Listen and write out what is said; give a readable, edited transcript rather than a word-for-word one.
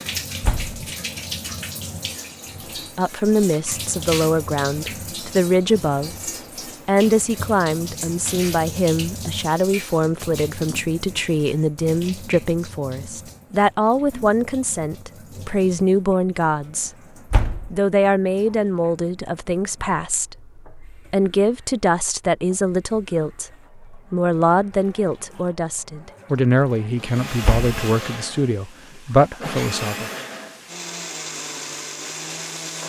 Up from the mists of the lower ground to the ridge above, and as he climbed, unseen by him, a shadowy form flitted from tree to tree in the dim, dripping forest, that all with one consent praise newborn gods, though they are made and molded of things past, and give to dust that is a little guilt, more laud than guilt or dusted. Ordinarily, he cannot be bothered to work at the studio, but philosophic.